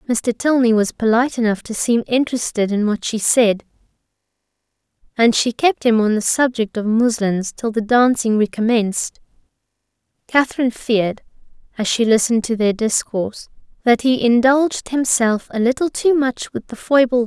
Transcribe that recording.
Mr. Tilney was polite enough to seem interested in what she said, and she kept him on the subject of muslins till the dancing recommenced. Catherine feared, as she listened to their discourse, that he indulged himself a little too much with the foible